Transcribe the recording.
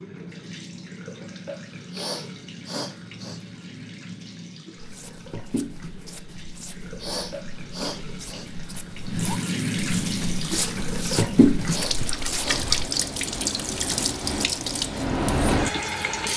(no speech)